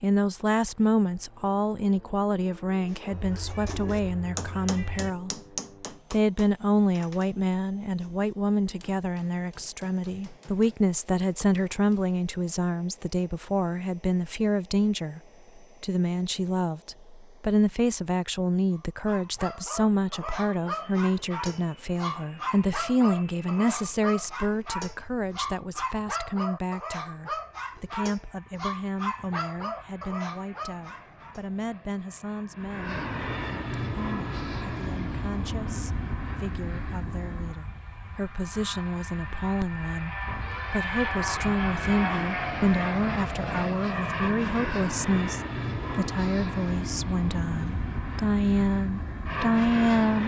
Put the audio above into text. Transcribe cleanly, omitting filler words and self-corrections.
In those last moments all inequality of rank had been swept away in their common peril. They had been only a white man and a white woman together in their extremity. The weakness that had sent her trembling into his arms the day before had been the fear of danger to the man she loved, but in the face of actual need the courage that was so much a part of her nature did not fail her, and the feeling gave a necessary spur to the courage that was fast coming back to her. The camp of Ibrahim Omer had been wiped out, but Ahmed Ben Hassan's men looked only at the unconscious figure of their leader. Her position was an appalling one, but hope was strong within her, and hour after hour, with weary hopelessness, the tired voice went on, "Diane, Diane."